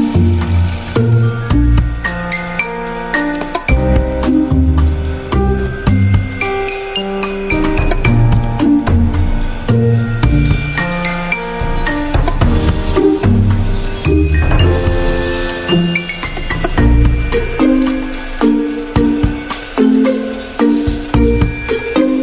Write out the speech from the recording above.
(no speech)